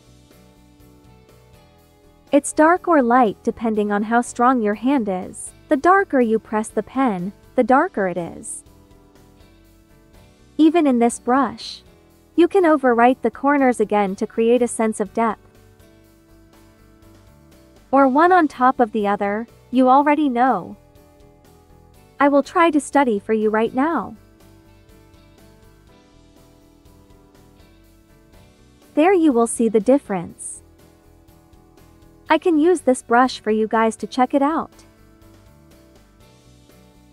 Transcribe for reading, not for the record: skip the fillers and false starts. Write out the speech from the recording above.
It's dark or light depending on how strong your hand is. The darker you press the pen, the darker it is. Even in this brush, you can overwrite the corners again to create a sense of depth. Or one on top of the other, you already know. I will try to study for you right now. There you will see the difference. I can use this brush for you guys to check it out.